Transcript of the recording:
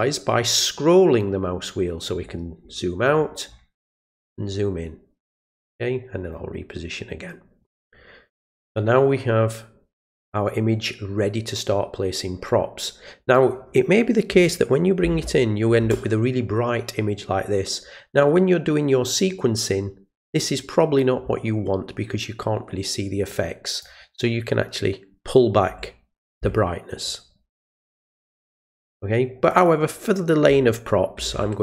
by scrolling the mouse wheel, so we can zoom out and zoom in. Okay, and then I'll reposition again. And now we have our image ready to start placing props. Now, it may be the case that when you bring it in, you end up with a really bright image like this. Now, when you're doing your sequencing, this is probably not what you want because you can't really see the effects. So you can actually pull back the brightness. Okay, but however, for the laying of props, I'm going